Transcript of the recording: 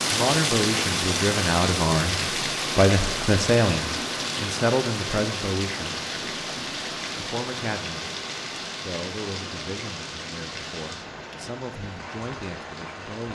Modern Boeotians were driven out of Orange by the Thessalians and settled in the present Boeotia, the former Cadmean, though there was a division between there before. Some of whom joined the expedition